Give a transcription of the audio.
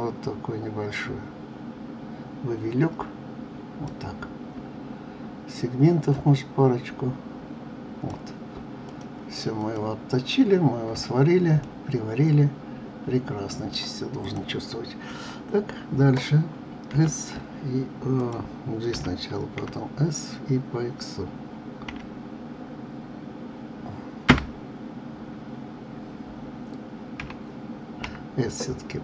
Вот такой небольшой вавилюк. Вот так. Сегментов, может, парочку. Вот. Все, мы его обточили, мы его сварили, приварили. Прекрасно, чистил, должен чувствовать. Так, дальше. S и G сначала, потом S и по X. S все-таки